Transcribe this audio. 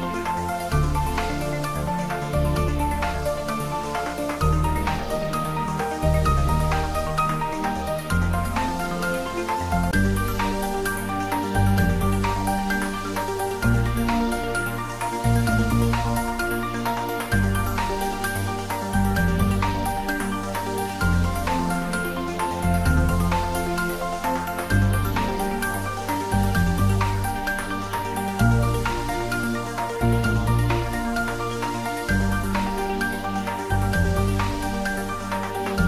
(no speech)